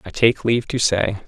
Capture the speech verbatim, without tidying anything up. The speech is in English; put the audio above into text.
I take leave to say